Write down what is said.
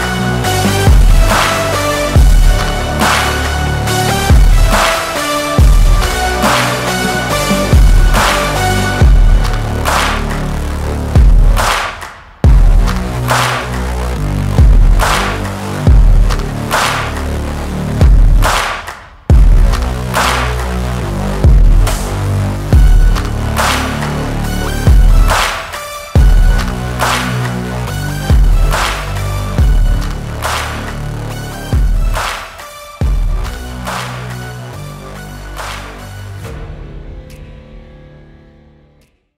(no speech)